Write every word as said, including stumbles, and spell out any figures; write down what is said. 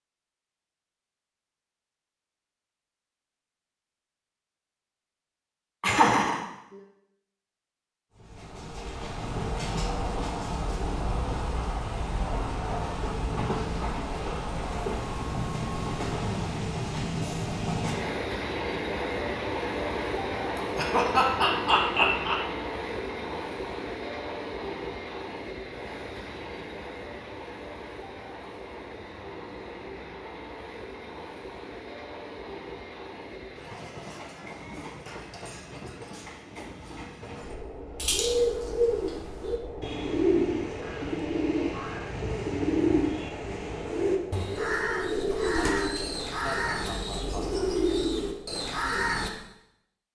(no speech)